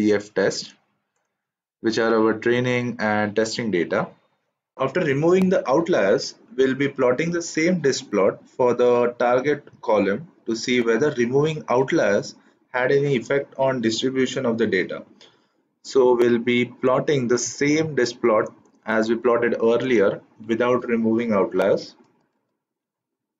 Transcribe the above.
df test, which are our training and testing data. After removing the outliers, we'll be plotting the same disk plot for the target column to see whether removing outliers had any effect on distribution of the data. So we'll be plotting the same disk plot as we plotted earlier without removing outliers.